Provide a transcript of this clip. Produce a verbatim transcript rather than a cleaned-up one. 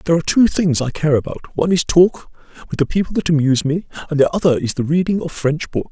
There are two things I care about. One is talk with the people that amuse me, and the other is the reading of French books.